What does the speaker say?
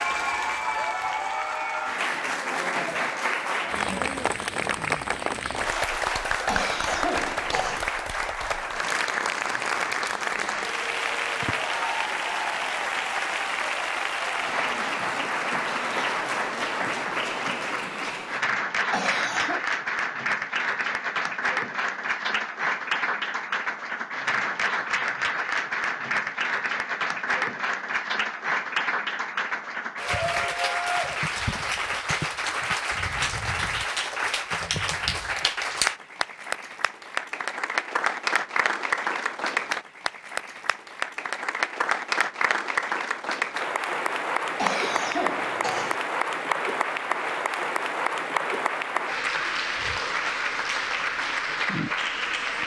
(no speech)